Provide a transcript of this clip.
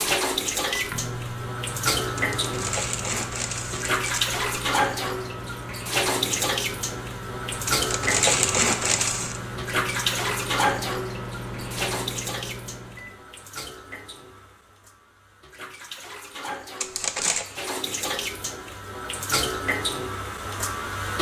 (no speech)